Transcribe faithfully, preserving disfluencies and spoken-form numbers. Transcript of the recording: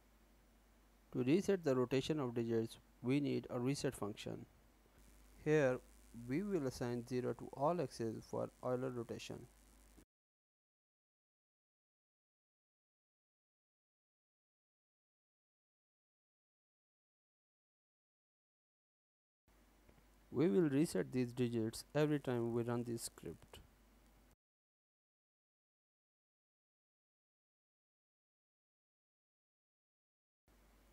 To reset the rotation of digits, we need a reset function. Here, we will assign zero to all axes for Euler rotation. We will reset these digits every time we run this script.